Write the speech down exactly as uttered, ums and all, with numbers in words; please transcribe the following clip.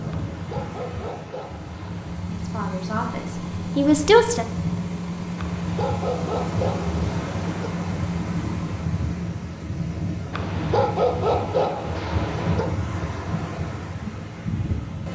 His father's office. He was still studying.